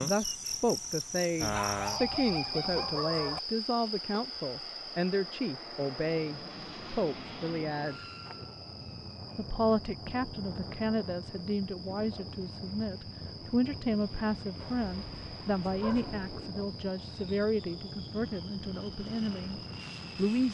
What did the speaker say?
thus spoke the sage. The kings without delay dissolve the council, and their chief obey. Pope's Iliad. The politic captain of the Canadas had deemed it wiser to submit, to entertain a passive friend, than by any acts of ill-judged severity to convert him into an open enemy. Louis